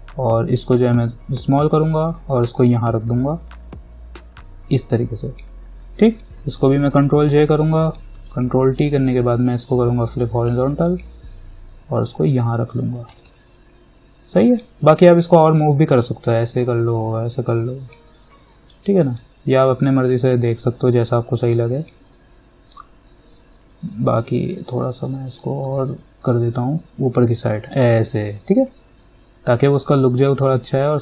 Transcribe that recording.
और इसको जो है मैं स्मॉल करूँगा और इसको यहाँ रख दूँगा इस तरीके से। ठीक, इसको भी मैं कंट्रोल J करूँगा, कंट्रोल T करने के बाद मैं इसको करूँगा फ्लिप हॉरिजॉन्टल और इसको यहाँ रख लूँगा। सही है। बाकी आप इसको और मूव भी कर सकते हो, ऐसे कर लो, ऐसे कर लो, ठीक है ना, या आप अपने मर्जी से देख सकते हो जैसा आपको सही लगे। बाकी थोड़ा सा मैं इसको और कर देता हूँ ऊपर की साइड ऐसे, ठीक है, ताकि उसका लुक जो है थोड़ा अच्छा है और